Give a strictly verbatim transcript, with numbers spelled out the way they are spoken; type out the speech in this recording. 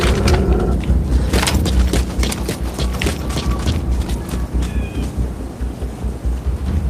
(no speech)